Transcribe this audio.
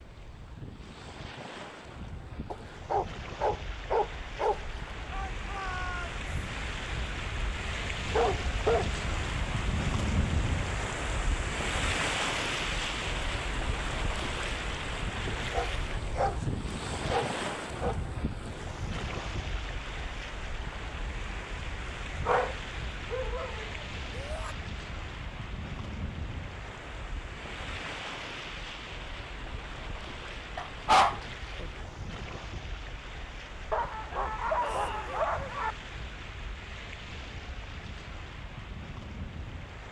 (no speech)